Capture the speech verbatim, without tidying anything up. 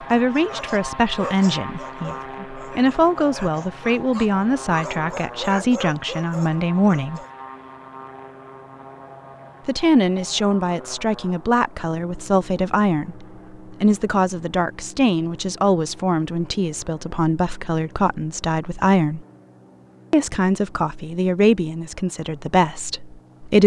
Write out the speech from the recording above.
I've arranged for a special engine here, and if all goes well, the freight will be on the sidetrack at Chazy Junction on Monday morning. The tannin is shown by its striking a black color with sulfate of iron, and is the cause of the dark stain which is always formed when tea is spilt upon buff-colored cottons dyed with iron. In various kinds of coffee, the Arabian is considered the best.